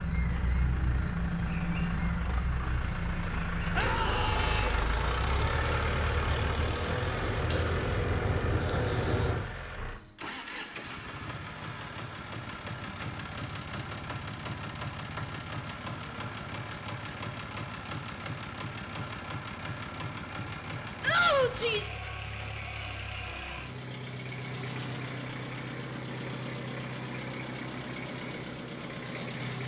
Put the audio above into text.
(no speech)